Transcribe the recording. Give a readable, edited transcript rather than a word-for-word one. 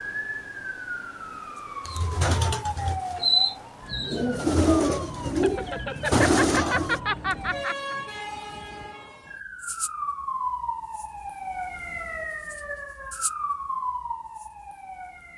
(no speech)